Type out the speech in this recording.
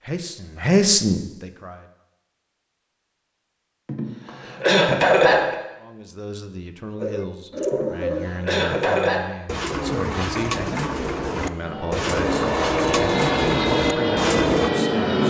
"Hasten, hasten!" they cried. Long as those of the eternal hills ran here and there. Sorry, Daisy. I might apologize. Upstairs,